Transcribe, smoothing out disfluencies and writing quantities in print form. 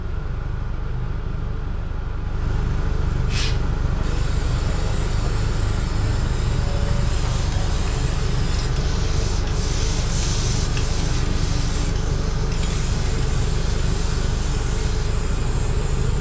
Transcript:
(no speech)